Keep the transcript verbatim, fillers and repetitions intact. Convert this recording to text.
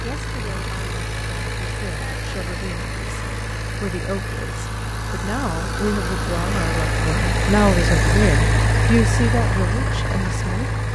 Yesterday I was there at Cheverly's, where the oak is, but now we have withdrawn our left wing. Now it is over there. Do you see that village and the smoke?